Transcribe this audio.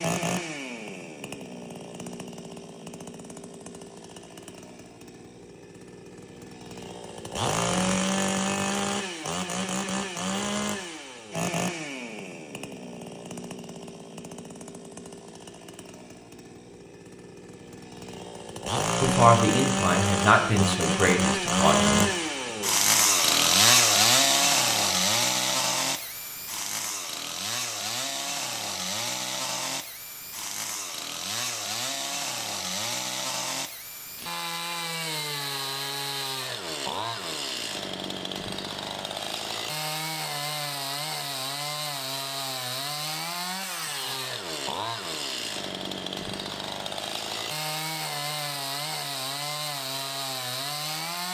So far, the incline has not been so great as to cause me.